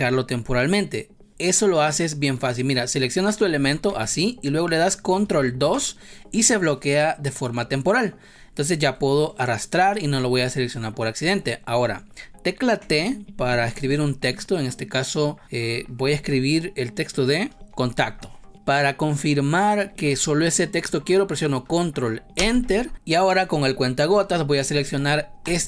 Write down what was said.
temporalmente. Eso lo haces bien fácil. Mira, seleccionas tu elemento así y luego le das control 2 y se bloquea de forma temporal. Entonces ya puedo arrastrar y no lo voy a seleccionar por accidente. Ahora, tecla T para escribir un texto. En este caso voy a escribir el texto de contacto. Para confirmar que solo ese texto quiero, presiono control enter y ahora con el cuentagotas voy a seleccionar este